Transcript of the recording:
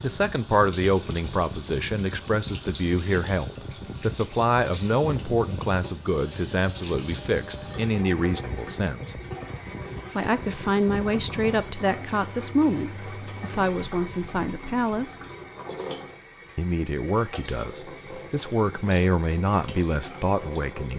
The second part of the opening proposition expresses the view here held. The supply of no important class of goods is absolutely fixed in any reasonable sense. Why, I could find my way straight up to that cot this moment, if I was once inside the palace. Immediate work he does. This work may or may not be less thought-awakening